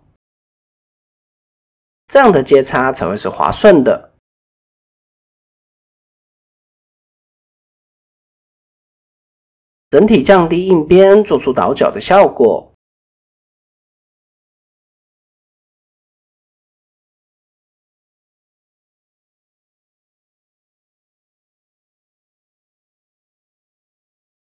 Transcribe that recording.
这样的接差才会是滑顺的。整体降低硬边，做出倒角的效果。